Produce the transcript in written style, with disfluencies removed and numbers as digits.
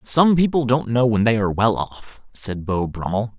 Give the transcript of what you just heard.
"Some people don't know when they are well off," said Beau Brummel.